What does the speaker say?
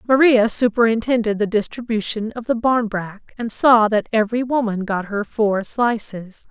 Maria superintended the distribution of the barmbrack and saw that every woman got her 4 slices.